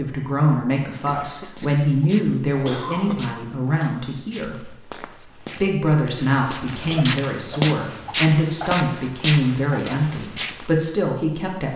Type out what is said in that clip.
to groan or make a fuss when he knew there was anybody around to hear. Big Brother's mouth became very sore, and his stomach became very empty, but still he kept at